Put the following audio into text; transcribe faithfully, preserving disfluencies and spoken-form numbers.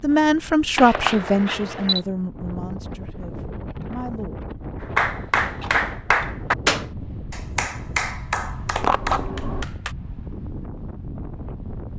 The man from Shropshire ventures another remonstrative word. My lord.